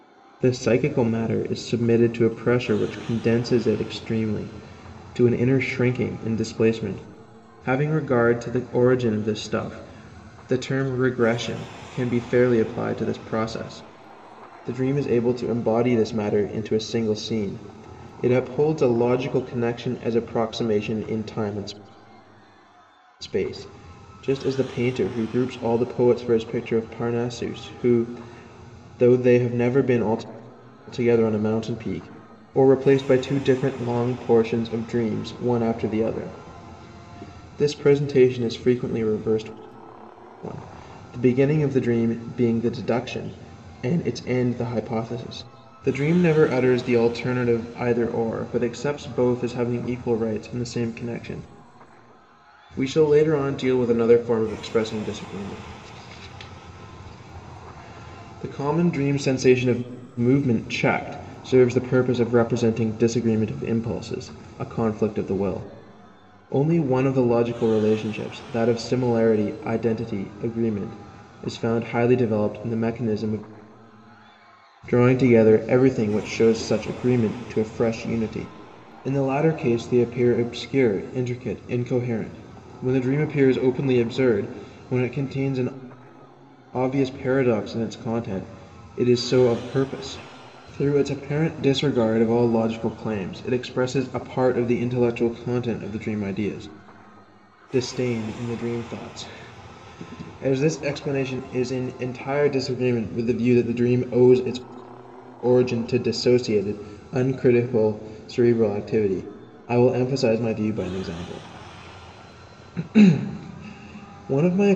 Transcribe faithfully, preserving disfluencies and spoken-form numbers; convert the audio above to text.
The psychical matter is submitted to a pressure which condenses it extremely, to an inner shrinking and displacement. Having regard to the origin of this stuff, the term regression can be fairly applied to this process. The dream is able to embody this matter into a single scene. It upholds a logical connection as approximation in time and space, just as the painter who groups all the poets for his picture of Parnassus, who, though they have never been all together on a mountain peak, or replaced by two different long portions of dreams, one after the other. This presentation is frequently a reversed one, the beginning of the dream being the deduction, and its end the hypothesis. The dream never utters the alternative either-or, but accepts both as having equal rights in the same connection. We shall later on deal with another form of expressing disagreement. The common dream sensation of movement checked serves the purpose of representing disagreement of impulses, a conflict of the will. Only one of the logical relationships, that of similarity, identity, agreement, is found highly developed in the mechanism of drawing together everything which shows such agreement to a fresh unity. In the latter case they appear obscure, intricate, incoherent. When the dream appears openly absurd, when it contains an obvious paradox in its content, it is so of purpose. Through its apparent disregard of all logical claims, it expresses a part of the intellectual content of the dream ideas. Disdain in the dream thoughts. As this explanation is in entire disagreement with the view that the dream owes its origin to dissociated, uncritical cerebral activity, I will emphasize my view by an example. One of my